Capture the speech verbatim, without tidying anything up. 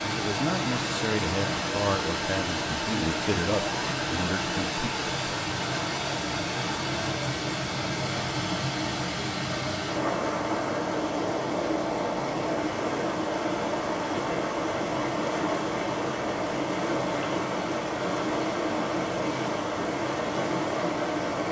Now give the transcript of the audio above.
It is not necessary to have the car or tablet completely kitted up in order to complete the task.